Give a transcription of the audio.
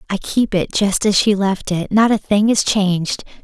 I keep it just as she left it. Not a thing has changed.